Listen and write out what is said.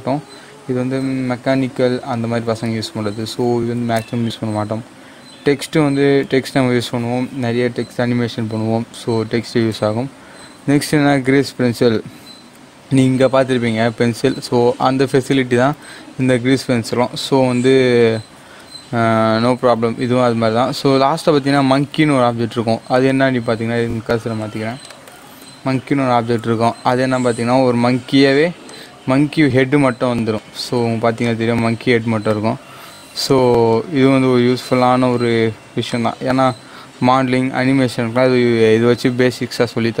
இது வந்து மெக்கானிக்கல் அந்த மாதிரி பசங்க யூஸ் பண்ணுறது. ஸோ இது வந்து மேக்ஸிமம் யூஸ் பண்ண மாட்டோம். டெக்ஸ்ட்டு வந்து டெக்ஸ்ட் நம்ம யூஸ் பண்ணுவோம், நிறைய டெக்ஸ்ட் அனிமேஷன் பண்ணுவோம். ஸோ டெக்ஸ்ட்டு யூஸ் ஆகும். நெக்ஸ்ட் என்ன, கிரேஸ் பென்சில். நீங்கள் பார்த்துருப்பீங்க பென்சில். ஸோ அந்த ஃபெசிலிட்டி தான் இந்த கிரேஸ் பென்சிலும். ஸோ வந்து நோ ப்ராப்ளம், இதுவும் அது மாதிரி தான். ஸோ லாஸ்ட்டாக பார்த்தீங்கன்னா மங்கின்னு ஒரு ஆப்ஜெக்ட் இருக்கும். அது என்னன்னு பார்த்தீங்கன்னா இது கருத்தில் மாற்றிக்கிறேன். மங்கின்னு ஒரு ஆப்ஜெக்ட் இருக்கும். அது என்ன பார்த்தீங்கன்னா ஒரு மங்கி ஹெட்டு மட்டும் வந்துடும். ஸோ பார்த்தீங்கன்னா தெரியும், மங்கி ஹெட் மட்டும் இருக்கும். ஸோ இது வந்து ஒரு யூஸ்ஃபுல்லான ஒரு விஷயம் தான். ஏன்னா மாடலிங் அனிமேஷனுக்குலாம் இது வச்சு பேசிக்ஸாக சொல்லி